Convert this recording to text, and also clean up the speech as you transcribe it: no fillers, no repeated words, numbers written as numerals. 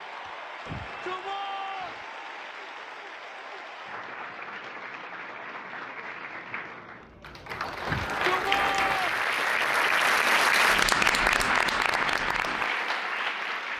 (no speech)